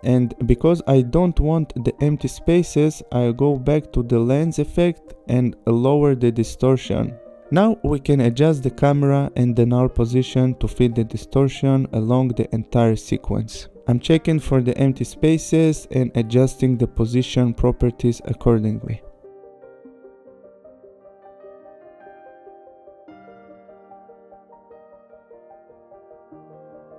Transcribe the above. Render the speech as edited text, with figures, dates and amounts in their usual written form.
And because I don't want the empty spaces, I go back to the lens effect and lower the distortion. Now we can adjust the camera and the null position to fit the distortion along the entire sequence. I'm checking for the empty spaces and adjusting the position properties accordingly.